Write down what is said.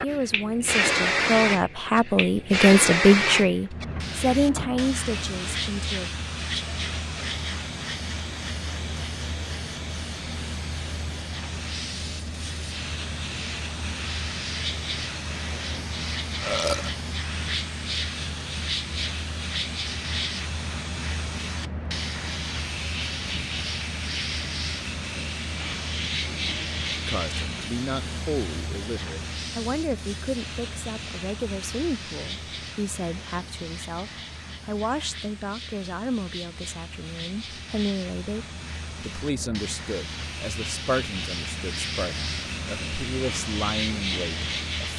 Here was one sister curled up happily against a big tree, setting tiny stitches into it. Carson, be not wholly illiterate. I wonder if we couldn't fix up a regular swimming pool, he said half to himself. I washed the doctor's automobile this afternoon, Henry related. The police understood, as the Spartans understood Sparta, a pitiless lying in wait, a